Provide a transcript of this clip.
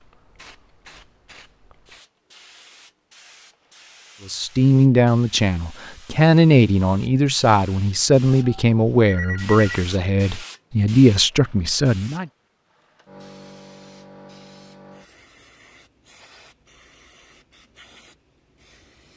was steaming down the channel, cannonading on either side when he suddenly became aware of breakers ahead. The idea struck me sudden.